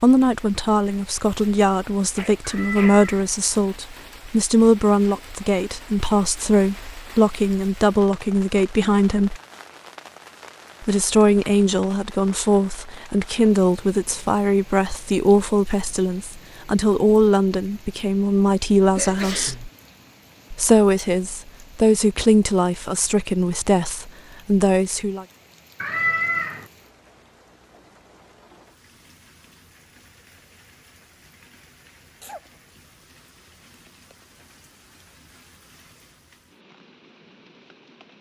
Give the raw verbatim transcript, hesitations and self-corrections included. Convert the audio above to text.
On the night when Tarling of Scotland Yard was the victim of a murderous assault, Mister Milburn unlocked the gate and passed through, locking and double-locking the gate behind him. The destroying angel had gone forth and kindled with its fiery breath the awful pestilence, until all London became one mighty Lazarus. So it is, those who cling to life are stricken with death, and those who like